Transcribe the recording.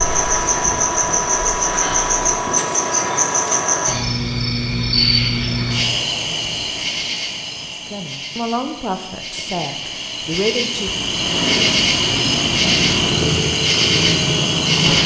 Malone Prophet said, the rated chicken.